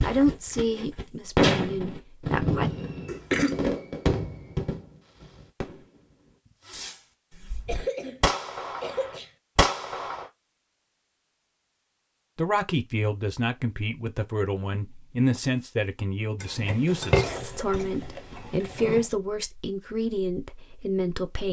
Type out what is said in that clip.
I don't see Miss Brandon. That what? The rocky field does not compete with the fertile one in the sense that it can yield the same uses. Torment and fear is the worst ingredient in mental pain.